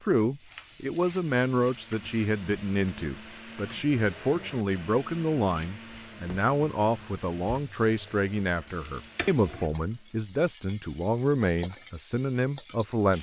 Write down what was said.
True, it was a man-roach that she had bitten into, but she had fortunately broken the line, and now went off with a long trace dragging after her. The name of Pullman is destined to long remain a synonym of philanthropy.